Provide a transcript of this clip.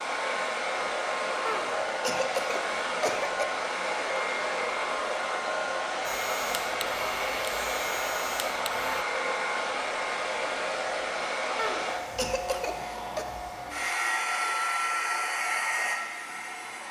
(no speech)